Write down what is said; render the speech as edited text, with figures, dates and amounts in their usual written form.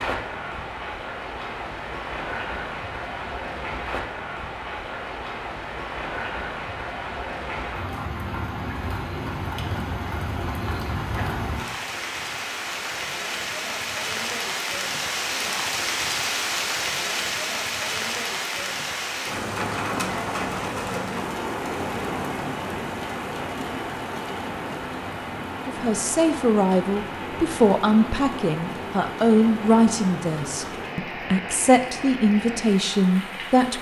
Her safe arrival before unpacking her own writing desk. Accept the invitation that